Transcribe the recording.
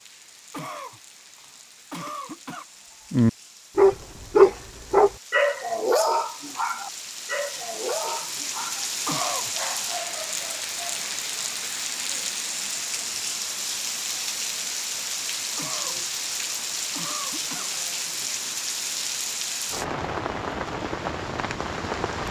(no speech)